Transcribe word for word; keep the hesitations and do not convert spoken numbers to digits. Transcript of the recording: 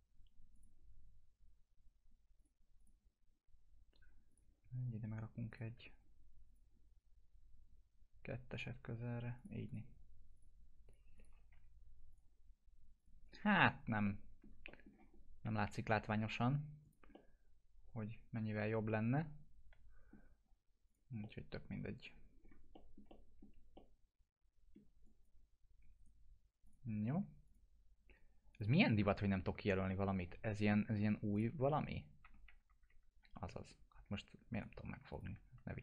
Ide megrakunk egy ketteset közelre, így. Hát nem, nem látszik látványosan, hogy mennyivel jobb lenne. Úgyhogy tök mindegy. Jó. Ez milyen divat, hogy nem tudok kijelölni valamit? Ez ilyen, ez ilyen új valami? Azaz. Hát most miért nem tudom megfogni? Ne